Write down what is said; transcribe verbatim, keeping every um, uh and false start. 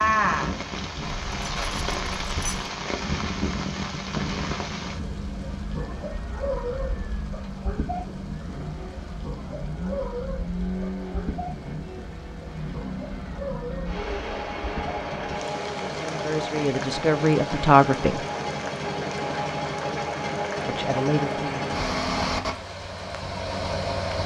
Anniversary of the discovery of photography, which at a later point